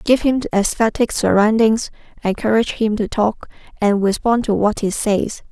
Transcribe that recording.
Give him aesthetic surroundings, encourage him to talk, and respond to what he says.